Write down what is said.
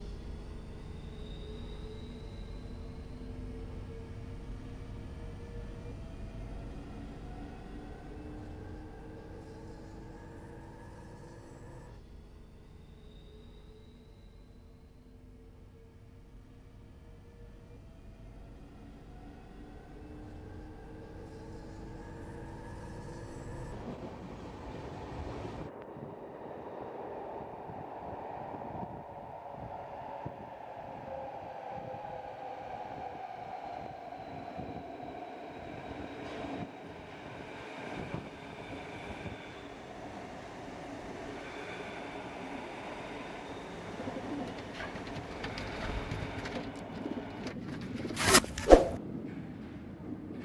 (no speech)